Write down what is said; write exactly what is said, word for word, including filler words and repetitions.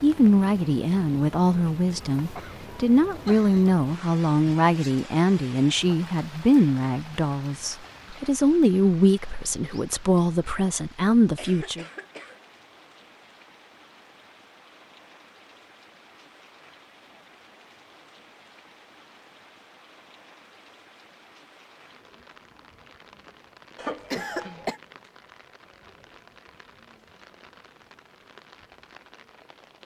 Even Raggedy Ann, with all her wisdom, did not really know how long Raggedy Andy and she had been rag dolls. It is only a weak person who would spoil the present and the future.